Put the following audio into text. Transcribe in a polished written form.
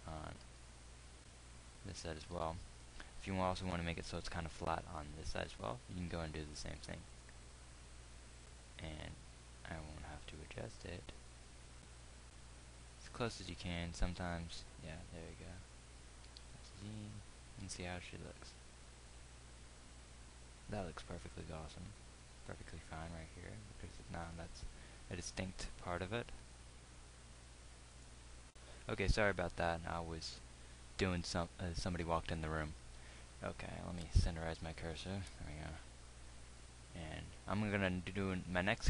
on this side as well. If you also want to make it so it's kind of flat on this side as well, you can go and do the same thing. And I won't have to adjust it. As close as you can. Sometimes, yeah, there we go. Z, and see how she looks. That looks perfectly awesome. Perfectly fine right here, because now that's a distinct part of it. Okay, sorry about that. I was doing somebody walked in the room. Okay, let me centerize my cursor. There we go. And I'm gonna do my next